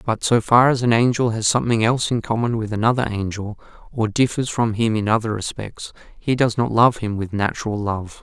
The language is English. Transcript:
But so far as an angel has something else in common with another angel, or differs from him in other respects, he does not love him with natural love.